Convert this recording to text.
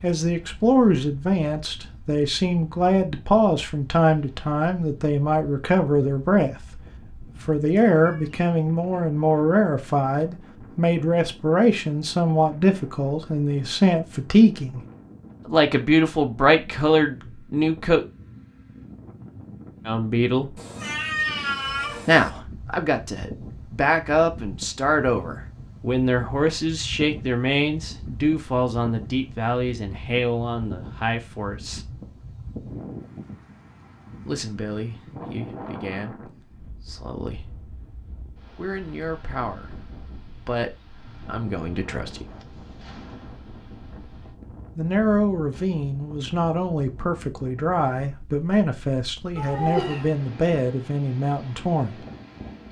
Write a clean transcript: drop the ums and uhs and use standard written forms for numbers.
As the explorers advanced, they seemed glad to pause from time to time that they might recover their breath, for the air, becoming more and more rarefied, made respiration somewhat difficult and the ascent fatiguing. Like a beautiful, bright-colored new coat. Beetle. Now, I've got to back up and start over. When their horses shake their manes, dew falls on the deep valleys and hail on the high forests. Listen, Billy, he began slowly. We're in your power, but I'm going to trust you. The narrow ravine was not only perfectly dry, but manifestly had never been the bed of any mountain torrent.